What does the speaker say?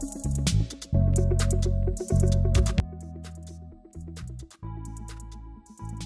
(no speech)